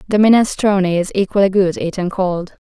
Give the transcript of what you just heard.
The minestrone is equally good eaten cold.